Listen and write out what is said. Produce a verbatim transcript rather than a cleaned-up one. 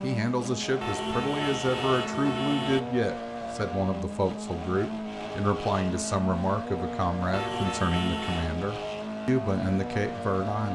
He handles the ship as prettily as ever a true blue did yet, said one of the forecastle group, in replying to some remark of a comrade concerning the commander. Cuba and the Cape Verde Islands.